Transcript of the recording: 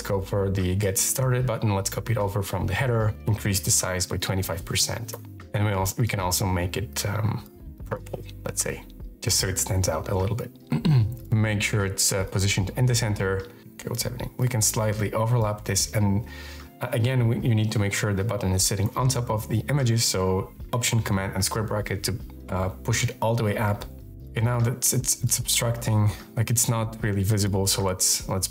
go for the Get Started button. Let's copy it over from the header, increase the size by 25%. And we can also make it purple, let's say, just so it stands out a little bit. Make sure it's positioned in the center. Okay, what's happening? We can slightly overlap this, and again, you need to make sure the button is sitting on top of the images, so Option, Command, and square bracket to push it all the way up. And now that it's obstructing, like it's not really visible, so let's